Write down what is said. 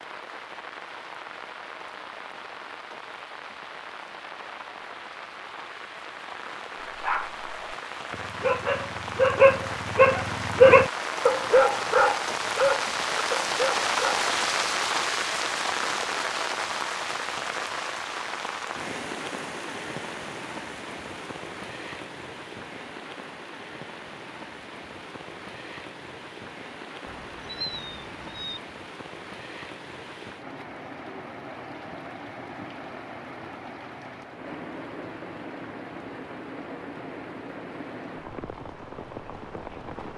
(no speech)